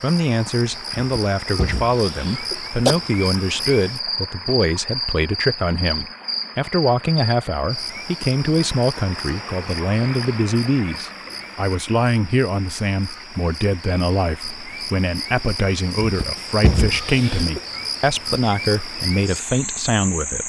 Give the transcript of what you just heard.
From the answers and the laughter which followed them, Pinocchio understood that the boys had played a trick on him. After walking a half hour, he came to a small country called the Land of the Busy Bees. I was lying here on the sand, more dead than alive, when an appetizing odor of fried fish came to me. Asked the knocker and made a faint sound with it.